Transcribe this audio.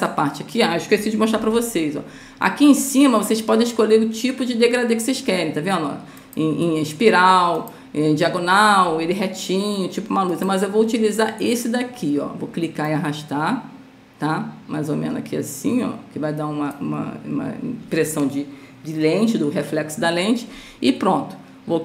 parte aqui, eu esqueci de mostrar para vocês, ó. Aqui em cima vocês podem escolher o tipo de degradê que vocês querem, tá vendo? Ó? Em espiral, em diagonal, ele retinho, tipo uma luz, mas eu vou utilizar esse daqui, ó. Vou clicar e arrastar, tá? Mais ou menos aqui assim, ó, que vai dar uma impressão de lente, do reflexo da lente, e pronto.